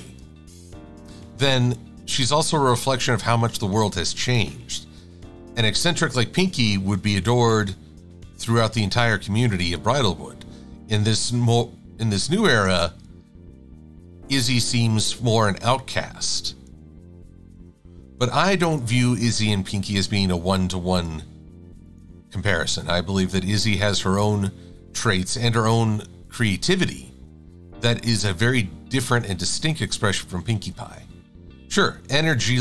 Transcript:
then she's also a reflection of how much the world has changed. An eccentric like Pinky would be adored throughout the entire community of Bridlewood. In this new era, Izzy seems more an outcast. But I don't view Izzy and Pinky as being a one-to-one comparison. I believe that Izzy has her own traits and her own creativity that is a very different and distinct expression from Pinkie Pie. Sure, energy